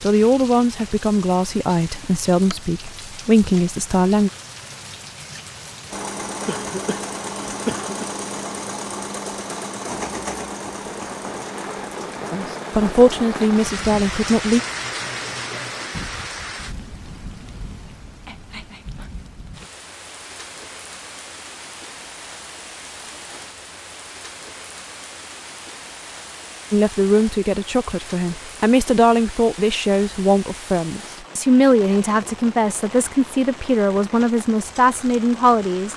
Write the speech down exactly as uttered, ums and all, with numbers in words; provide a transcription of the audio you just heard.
so the older ones have become glassy-eyed and seldom speak. Winking is the star language. But unfortunately Missus Darling could not leave. Left the room to get a chocolate for him, and Mister Darling thought this shows want of firmness. It's humiliating to have to confess that this conceited Peter was one of his most fascinating qualities.